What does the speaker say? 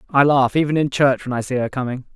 I laugh, even in church when I see her coming.